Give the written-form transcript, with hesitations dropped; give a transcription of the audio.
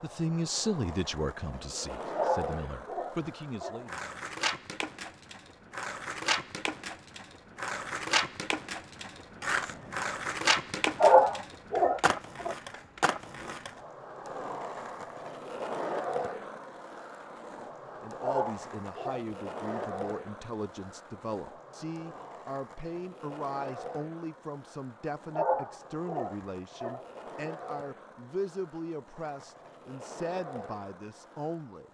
"The thing is silly that you are come to see," said the miller, "for the king is late." And always in a higher degree the more intelligence develops. See, our pain arises only from some definite external relation and are visibly oppressed and saddened by this only.